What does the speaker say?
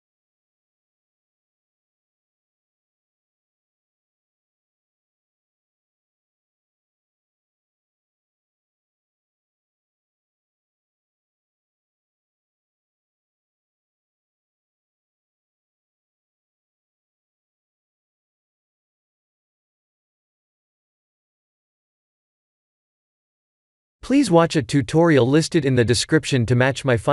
Please watch a tutorial listed in the description to match my